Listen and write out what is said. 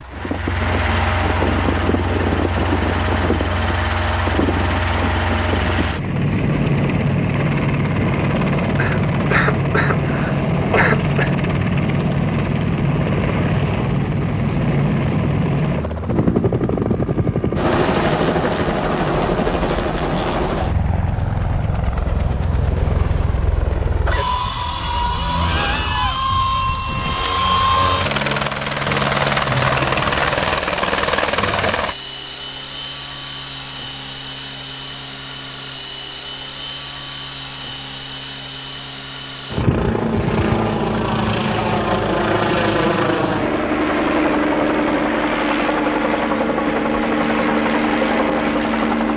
(no speech)